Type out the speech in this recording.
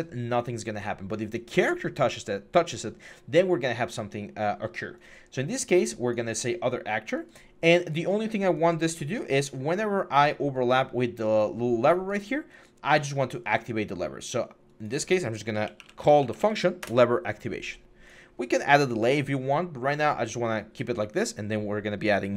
nothing's going to happen. But if the character touches it, then we're going to have something occur. So in this case, we're going to say other actor. And the only thing I want this to do is whenever I overlap with the little lever right here, I just want to activate the lever. So in this case, I'm just going to call the function lever activation. We can add a delay if you want, but right now I just want to keep it like this, and then we're going to be adding